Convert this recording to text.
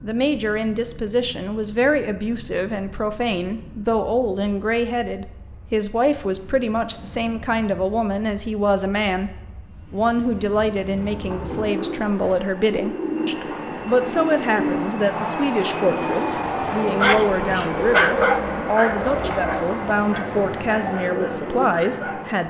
The Major in disposition was very abusive and profane, though old and grey-headed. His wife was pretty much the same kind of a woman as he was a man, one who delighted in making the slaves tremble at her bidding. But so it happened that the Swedish fortress, being lower down the river, all the Dutch vessels bound to Fort Casimir with supplies had